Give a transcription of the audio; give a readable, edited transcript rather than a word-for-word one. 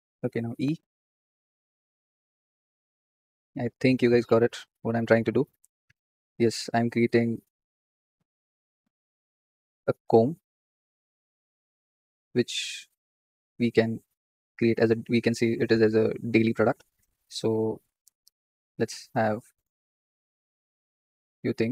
Okay, now E. I think you guys got it, what I'm trying to do. Yes, I'm creating a comb, which we can create as we can see it is as a daily product. So let's have few things.